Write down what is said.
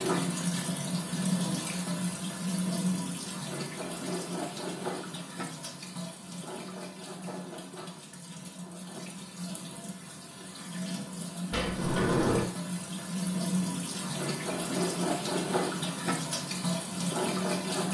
(no speech)